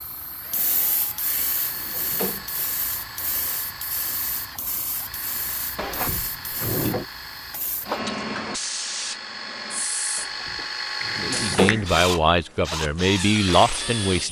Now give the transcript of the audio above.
Gained by a wise governor may be lost and wasted.